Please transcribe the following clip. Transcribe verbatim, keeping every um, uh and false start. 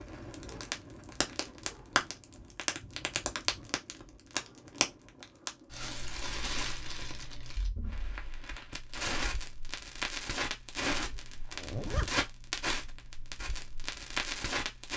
(no speech)